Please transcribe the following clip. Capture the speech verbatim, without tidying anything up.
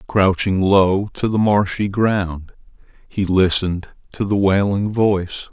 Crouching low to the marshy ground, he listened to the wailing voice.